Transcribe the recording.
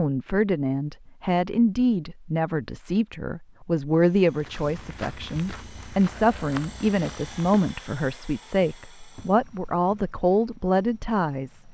Ferdinand had indeed never deceived her, was worthy of her choice affections, and suffering even at this moment for her sweet sake. What were all the cold-blooded ties